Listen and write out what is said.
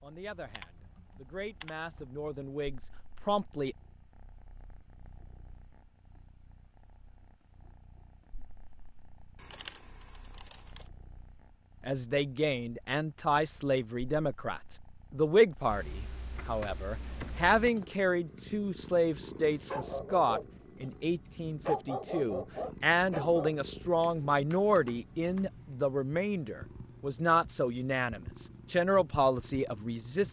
On the other hand, the great mass of Northern Whigs promptly as they gained anti-slavery Democrats. The Whig Party, however, having carried 2 slave states for Scott in 1852 and holding a strong minority in the remainder, was not so unanimous. General policy of resistance